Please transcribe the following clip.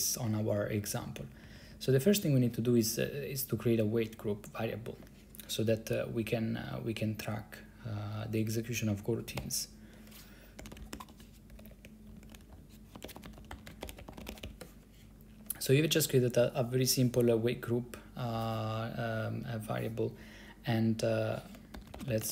on our example. So the first thing we need to do is to create a weight group variable so that we can track the execution of coroutines. So you've just created a very simple weight group variable, and let's